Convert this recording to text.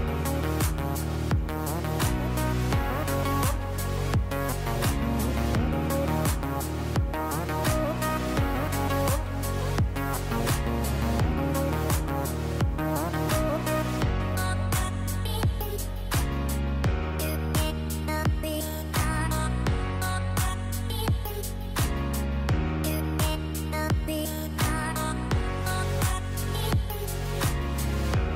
(no speech)